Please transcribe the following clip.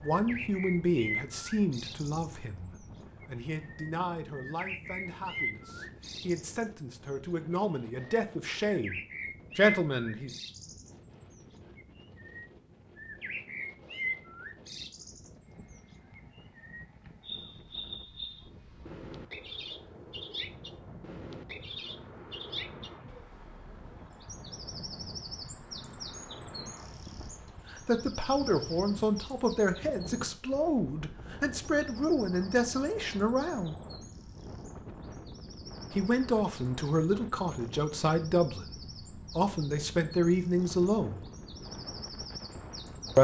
One human being had seemed to love him, and he had denied her life and happiness. He had sentenced her to ignominy, a death of shame. Gentlemen, that the powder horns on top of their heads explode and spread ruin and desolation around. He went often to her little cottage outside Dublin. Often they spent their evenings alone.